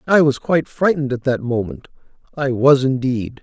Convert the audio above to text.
I was quite frightened at that moment. I was indeed.